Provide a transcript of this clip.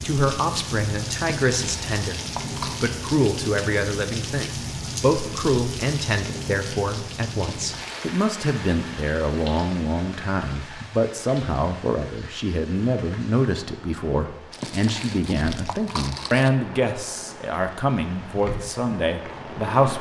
To her offspring, the tigress is tender, but cruel to every other living thing. Both cruel and tender, therefore, at once. It must have been there a long, long time, but somehow or other she had never noticed it before, and she began a-thinking. Grand guests are coming for the Sunday. The house